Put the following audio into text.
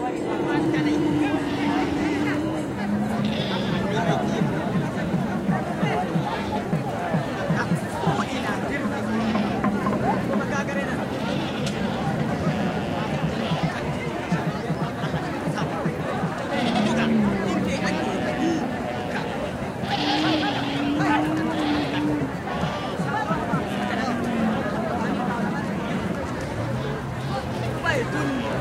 (no speech)